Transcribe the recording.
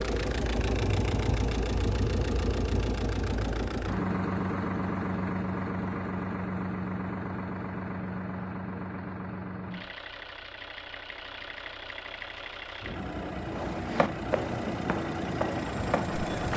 (no speech)